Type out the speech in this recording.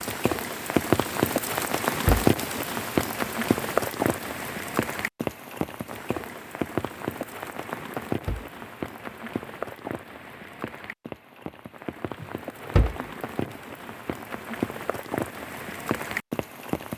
(no speech)